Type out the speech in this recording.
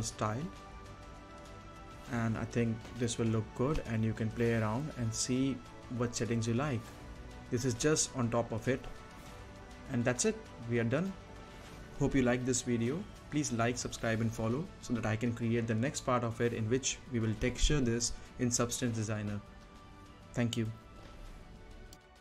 style, and I think this will look good, and you can play around and see what settings you like. This is just on top of it, and that's it. We are done. Hope you like this video. Please like, subscribe and follow so that I can create the next part of it in which we will texture this in Substance Designer. Thank you.